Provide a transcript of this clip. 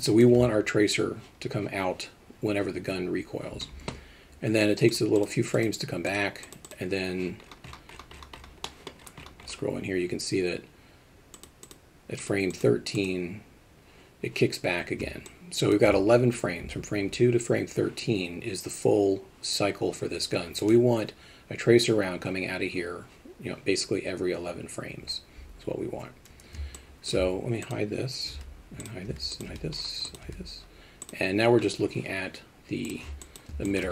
So we want our tracer to come out whenever the gun recoils. And then it takes a few frames to come back, and then scroll in here, you can see that at frame 13 it kicks back again. So we've got 11 frames. From frame 2 to frame 13 is the full cycle for this gun. So we want a tracer round coming out of here, basically every 11 frames. That's what we want. So let me hide this, and hide this, and hide this, and hide this. And now we're just looking at the emitter